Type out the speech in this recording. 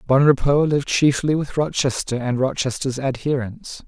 Bonrepaux lived chiefly with Rochester and Rochester's adherents.